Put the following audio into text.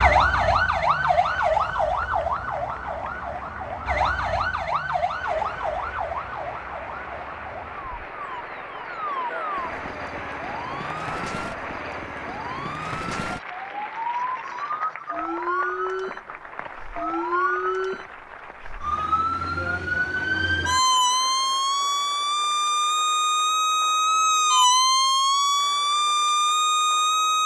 (no speech)